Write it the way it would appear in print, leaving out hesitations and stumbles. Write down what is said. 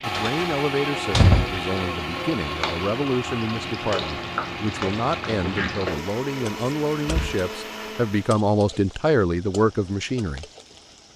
The grain elevator system is only the beginning of a revolution in this department, which will not end until the loading and unloading of ships have become almost entirely the work of machinery.